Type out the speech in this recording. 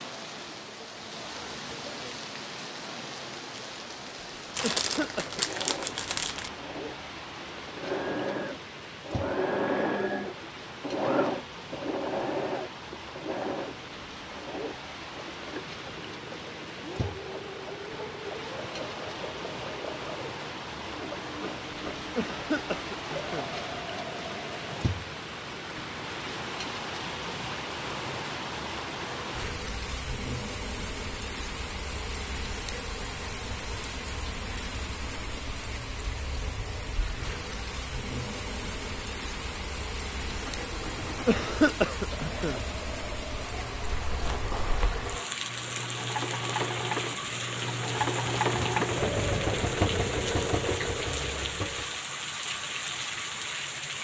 (no speech)